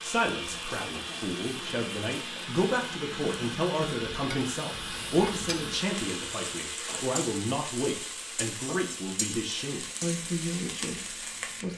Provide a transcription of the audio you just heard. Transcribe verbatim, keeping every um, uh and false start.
Silence, crabby fool, shouted the knight. Go back to the court and tell Arthur to come himself, or to send a champion to fight me, or I will not wait, and great will be his shame.